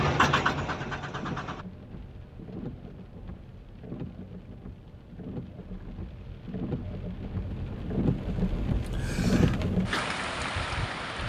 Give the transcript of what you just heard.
(no speech)